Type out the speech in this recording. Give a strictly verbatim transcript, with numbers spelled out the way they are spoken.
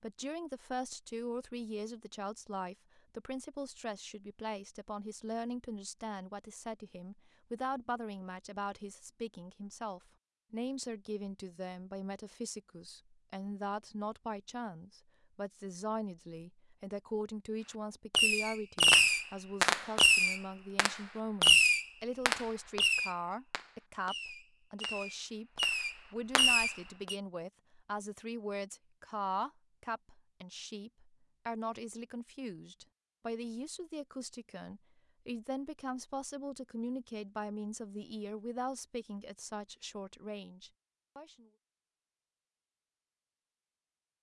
But during the first two or three years of the child's life, the principal stress should be placed upon his learning to understand what is said to him without bothering much about his speaking himself. Names are given to them by Metaphysicus, and that not by chance, but designedly and according to each one's peculiarity, as was the custom among the ancient Romans. A little toy street car, a cup, and a toy sheep would do nicely to begin with, as the three words car, cup, and sheep are not easily confused. By the use of the acousticon, it then becomes possible to communicate by means of the ear without speaking at such short range.